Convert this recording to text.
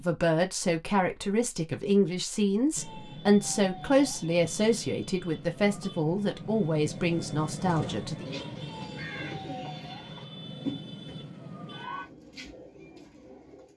a bird so characteristic of English scenes and so closely associated with the festival that always brings nostalgia to the...